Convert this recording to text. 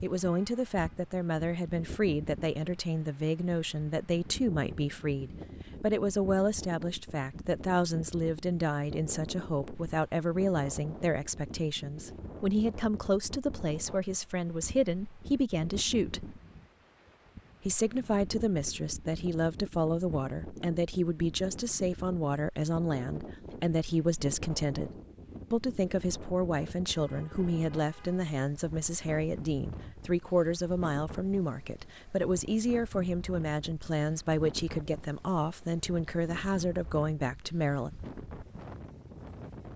It was owing to the fact that their mother had been freed that they entertained the vague notion that they too might be freed. But it was a well-established fact that thousands lived and died in such a hope without ever realizing their expectations. When he had come close to the place where his friend was hidden, he began to shoot. He signified to the mistress that he loved to follow the water, and that he would be just as safe on water as on land, and that he was discontented. To think of his poor wife and children, whom he had left in the hands of Mrs. Harriet Deane, 3/4 of a mile from Newmarket, but it was easier for him to imagine plans by which he could get them off than to incur the hazard of going back to Maryland.